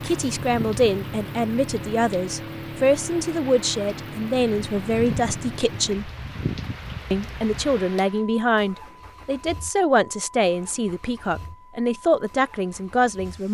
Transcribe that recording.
Kitty scrambled in and admitted the others, first into the woodshed and then into a very dusty kitchen, and the children lagging behind. They did so want to stay and see the peacock, and they thought the ducklings and goslings were